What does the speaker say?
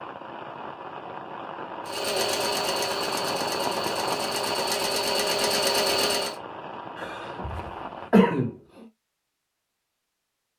(no speech)